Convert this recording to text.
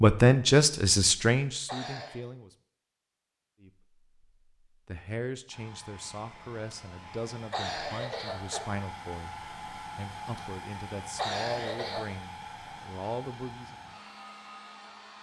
But then, just as a strange, soothing feeling was deep, the hairs changed their soft caress, and a dozen of them plunged into her spinal cord and upward into that small old brain where all the boogies